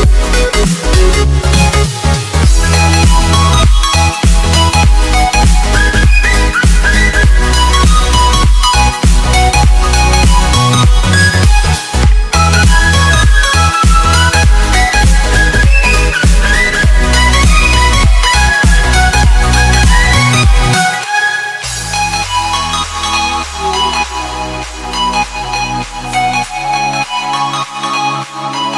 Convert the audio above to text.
(no speech)